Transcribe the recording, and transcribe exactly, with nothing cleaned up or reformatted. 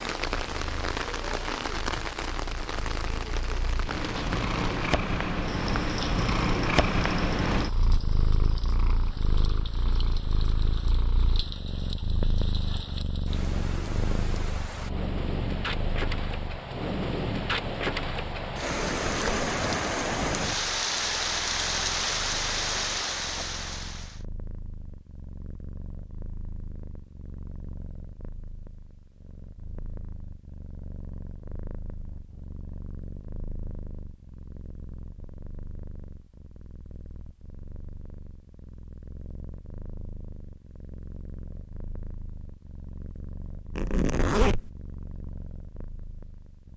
(no speech)